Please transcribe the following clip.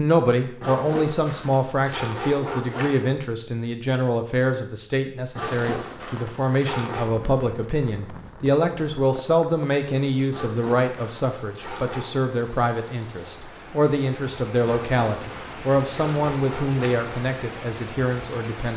Nobody, or only some small fraction, feels the degree of interest in the general affairs of the state necessary to the formation of a public opinion. The electors will seldom make any use of the right of suffrage, but to serve their private interest, or the interest of their locality, or of someone with whom they are connected as adherents or dependents.